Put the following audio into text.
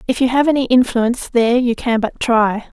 If you have any influence there, you can but try.